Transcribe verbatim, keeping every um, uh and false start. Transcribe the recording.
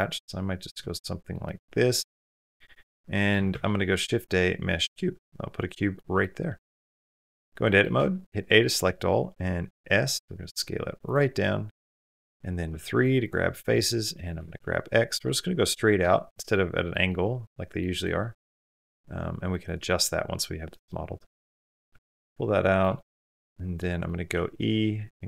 So I might just go something like this. And I'm going to go Shift A, Mesh Cube. I'll put a cube right there. Go into edit mode, hit A to select all, and S, we're going to scale it right down. And then three to grab faces, and I'm going to grab X. We're just going to go straight out instead of at an angle like they usually are. Um, and we can adjust that once we have this modeled. Pull that out, and then I'm going to go E and